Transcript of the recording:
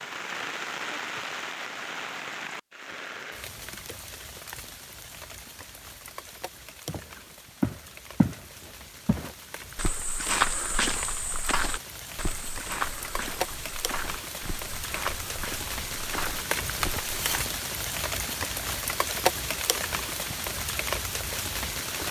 (no speech)